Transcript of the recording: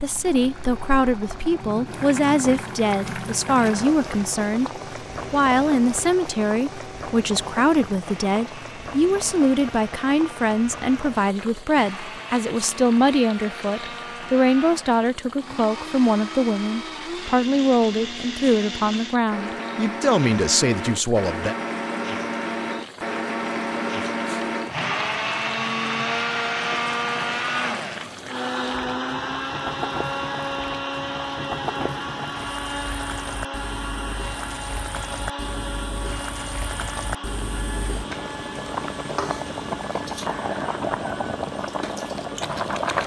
The city, though crowded with people, was as if dead, as far as you were concerned, while in the cemetery, which is crowded with the dead, you were saluted by kind friends and provided with bread. As it was still muddy underfoot, the Rainbow's Daughter took a cloak from one of the women, partly rolled it, and threw it upon the ground. You don't mean to say that you swallowed that?